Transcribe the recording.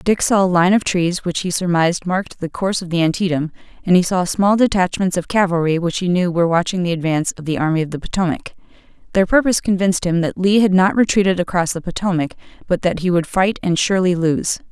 Dick saw a line of trees which he surmised marked the course of the Antietam, and he saw small detachments of cavalry which he knew were watching the advance of the Army of the Potomac. Their purpose convinced him that Lee had not retreated across the Potomac, but that he would fight and surely lose.